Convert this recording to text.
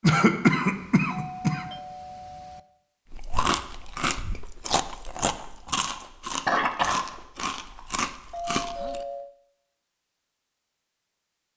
(no speech)